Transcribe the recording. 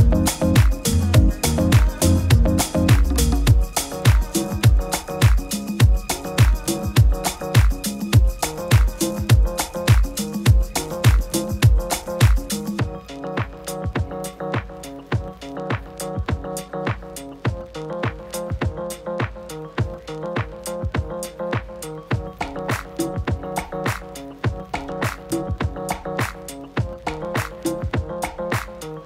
(no speech)